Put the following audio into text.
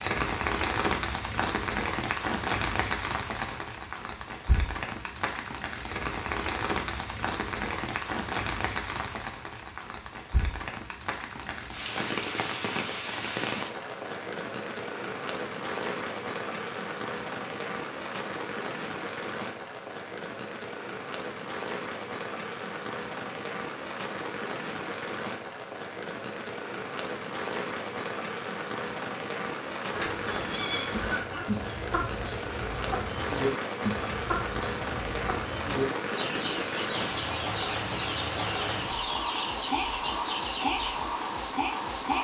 (no speech)